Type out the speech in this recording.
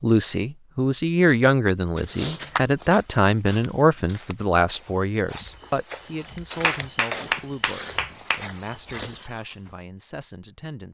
Lucy, who was a year younger than Lizzie, had at that time been an orphan for the last 4 years. But he had consoled himself with bluebirds, and mastered his passion by incessant attendance